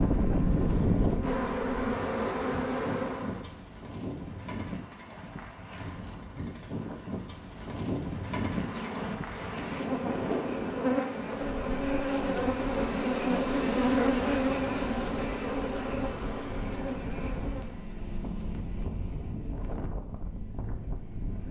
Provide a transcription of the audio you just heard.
(no speech)